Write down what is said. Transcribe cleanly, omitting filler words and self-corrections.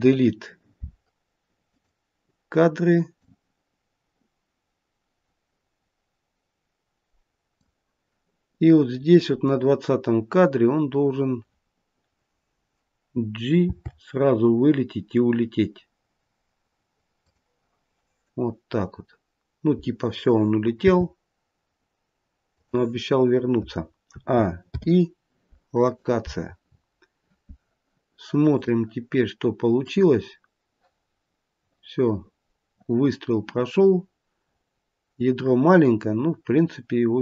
delete кадры. И вот здесь вот на 20 кадре он должен G сразу вылететь и улететь. Вот так вот. Ну типа все, он улетел, но обещал вернуться. И локация. Смотрим теперь, что получилось. Все, выстрел прошел. Ядро маленькое, но в принципе его